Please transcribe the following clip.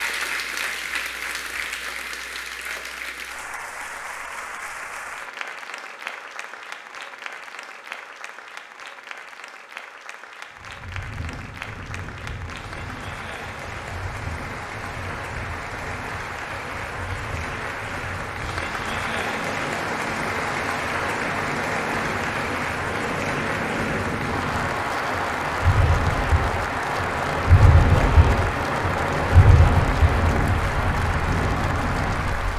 (no speech)